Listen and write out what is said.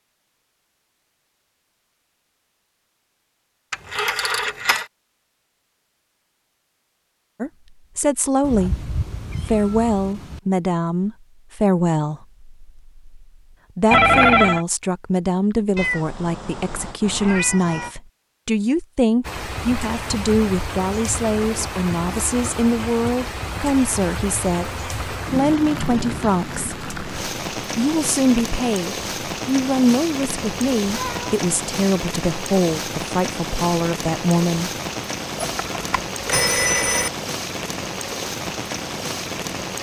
Said slowly, "Farewell, Madame, farewell." That farewell struck Madame de Villefort like the executioner's knife. Do you think you have to do with galley slaves or novices in the world? "Come, sir," he said, "lend me 20 francs. You will soon be paid. You run no risk with me." It was terrible to behold the frightful pallor of that woman.